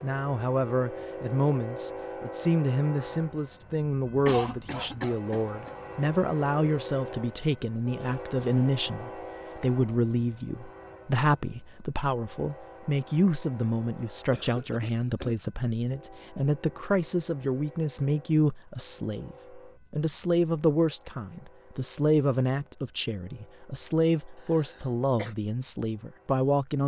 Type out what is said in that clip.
Now, however, at moments it seemed to him the simplest thing in the world that he should be a lord. Never allow yourself to be taken in the act of inanition. They would relieve you. The happy, the powerful, make use of the moment you stretch out your hand to place a penny in it, and at the crisis of your weakness make you a slave. And a slave of the worst kind, the slave of an act of charity, a slave forced to love the enslaver. By walking